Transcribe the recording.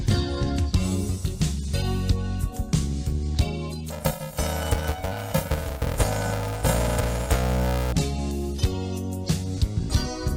(no speech)